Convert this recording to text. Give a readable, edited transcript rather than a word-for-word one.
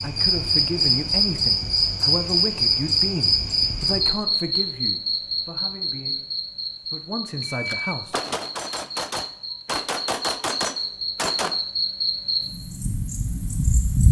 I could have forgiven you anything, however wicked you'd been. But I can't forgive you for having been but once inside the house.